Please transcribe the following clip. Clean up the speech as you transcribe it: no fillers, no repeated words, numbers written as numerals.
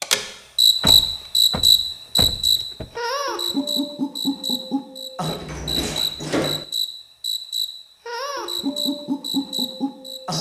(no speech)